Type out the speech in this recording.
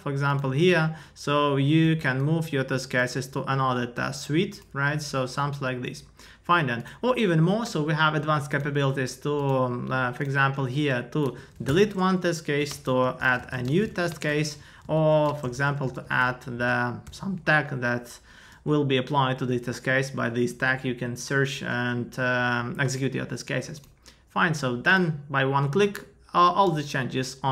for example here, so you can move your test cases to another test suite, right? So something like this. Fine then. Or even more, so we have advanced capabilities to, for example here, to delete one test case, to add a new test case, or for example to add some tag that will be applied to the test case. By this tag you can search and execute your test cases. Fine, so then by one click all the changes